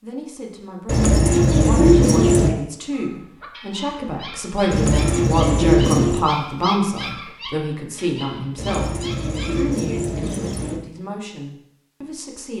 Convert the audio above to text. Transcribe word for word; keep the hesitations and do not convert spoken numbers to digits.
Then he said to my brother, why don't you wash your hands too? And Schacabac, supposing that it was a joke on the part of the Barmecide, though he could see none himself, drew near and imitated his motion. Never succeeded.